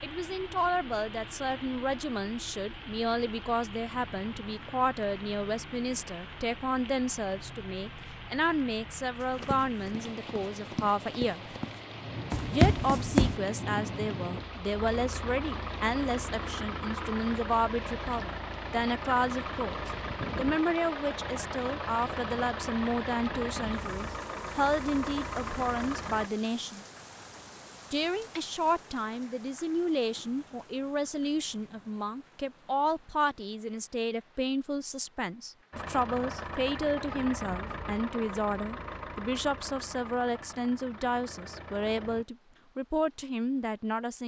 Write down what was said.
It was intolerable that certain regiments should, merely because they happened to be quartered near Westminster, take on themselves to make and unmake several governments in the course of half a year. Yet obsequious as they were less ready and less efficient instruments of arbitrary power than a class of courts, the memory of which is still, after the lapse of more than 2 centuries, held in deep abhorrence by the nation. During a short time the dissimulation or irresolution of Monk kept all parties in a state of painful suspense. Of troubles fatal to himself and to his order, the bishops of several extensive dioceses were able to report to him that not a